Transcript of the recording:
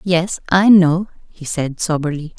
"Yes, I know," he said soberly.